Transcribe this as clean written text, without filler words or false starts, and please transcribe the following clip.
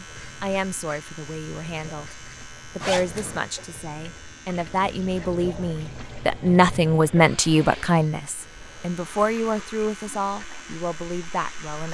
I am sorry for the way you were handled. But there is this much to say, and of that you may believe me, that nothing was meant to you but kindness. And before you are through with us all, you will believe that well enough.